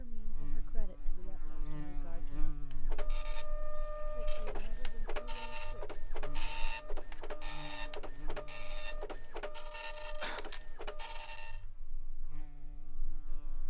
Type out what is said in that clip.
her means and her credit to the utmost in regard to her. But she had never been so well equipped.